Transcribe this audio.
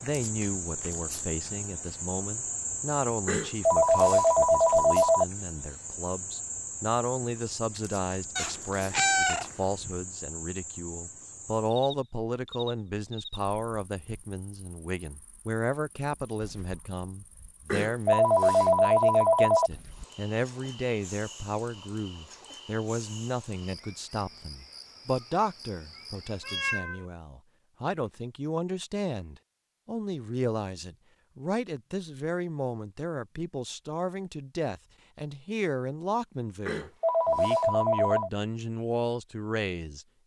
They knew what they were facing at this moment. Not only Chief McCulloch with his policemen and their clubs, not only the subsidized Express with its falsehoods and ridicule, but all the political and business power of the Hickmans and Wigan. Wherever capitalism had come, their men were uniting against it, and every day their power grew. There was nothing that could stop them. "But Doctor," protested Samuel, "I don't think you understand. Only realize it. Right at this very moment, there are people starving to death, and here in Lockmanville. We come your dungeon walls to raise,